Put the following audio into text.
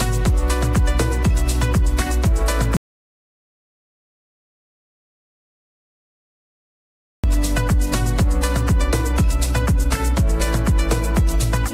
(no speech)